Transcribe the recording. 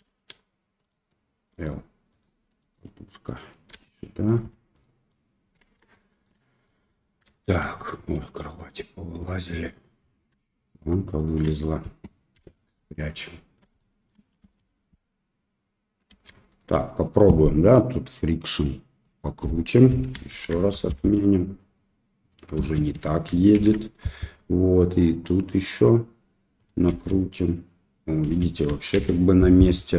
L. Опускай сюда. Так, мы в кровати повылазили. Ванка вылезла. Прячем. Так, попробуем, да, тут фрикшн покрутим. Еще раз отменим. Уже не так едет. Вот, и тут еще накрутим. Видите, вообще как бы на месте